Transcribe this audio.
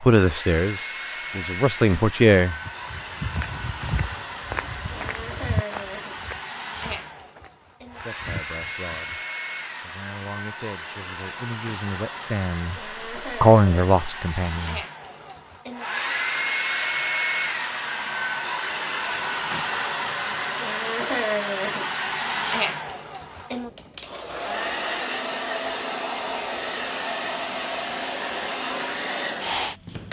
foot of the stairs. There's a rustling portiere. That paragraph read, they ran along its edge over their images in the wet sand, calling their lost companion.